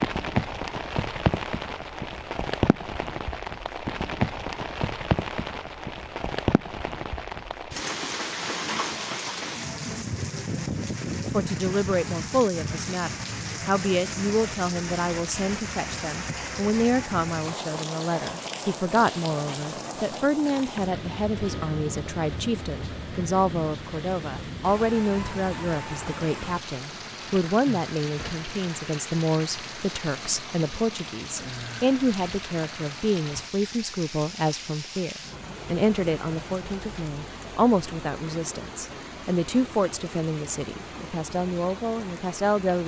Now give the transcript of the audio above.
For to deliberate more fully of this matter. Howbeit, you will tell him that I will send to fetch them, and when they are come I will show them the letter. He forgot, moreover, that Ferdinand had at the head of his armies a tried chieftain, Gonzalvo of Cordova, already known throughout Europe as the Great Captain, who had won that name in campaigns against the Moors, the Turks, and the Portuguese, and who had the character of being as free from scruple as from fear, and entered it on the 14th of May, almost without resistance. And the two forts defending the city, the Castel Nuovo and the Castel del